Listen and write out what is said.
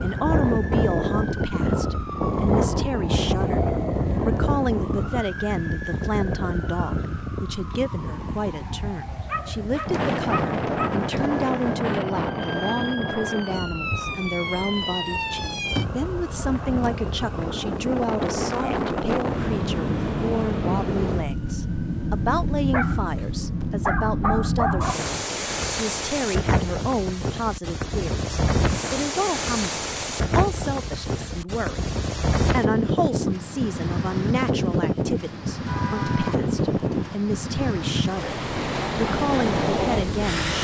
An automobile honked past, and Miss Terry shuddered, recalling the pathetic end of the Flanton dog, which had given her quite a turn. She lifted the cover and turned out into her lap the long imprisoned animals and their round-bodied chief. Then with something like a chuckle she drew out a soft, pale creature with 4 wobbly legs. About laying fires, as about most other things, Miss Terry had her own positive theories. It is all humbug, all selfishness and worry. An unwholesome season of unnatural activities went past, and Miss Terry shuddered, recalling the pathetic end